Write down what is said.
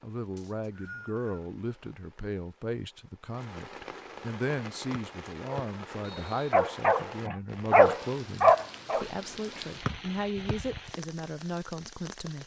A little ragged girl lifted her pale face to the convict, and then, seized with alarm, tried to hide herself again in her mother's clothing. The absolute truth, and how you use it is a matter of no consequence to me.